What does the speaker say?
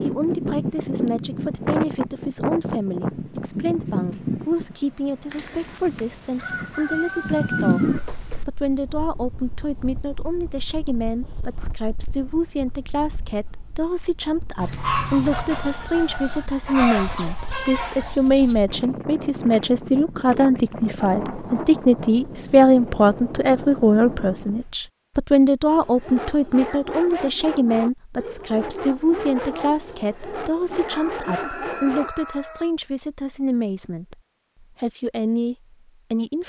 He only practices magic for the benefit of his own family, explained Bang, who was keeping at a respectful distance from the little black dog. But when the door opened to admit not only the Shaggy Man, but Scraps, the Woozy and the Glass Cat, Dorothy jumped up and looked at her strange visitors in amazement. This, as you may imagine, made His Majesty look rather undignified, and dignity is very important to every royal personage. But when the door opened to admit not only the Shaggy Man, but Scraps, the Woozy and the Glass Cat, Dorothy jumped up and looked at her strange visitors in amazement. "Have you any